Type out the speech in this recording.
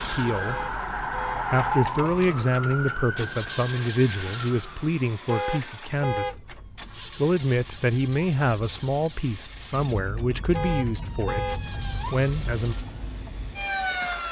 P.O., after thoroughly examining the purpose of some individual who is pleading for a piece of canvas, will admit that he may have a small piece somewhere which could be used for it, when, as a